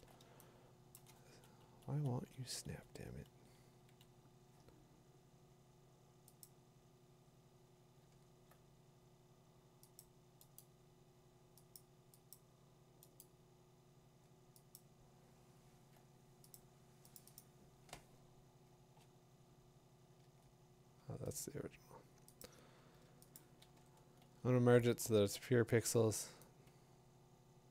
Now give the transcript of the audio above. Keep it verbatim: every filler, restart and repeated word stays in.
Why won't you snap, damn it? Oh, that's the original. I'm going to merge it so that it's pure pixels.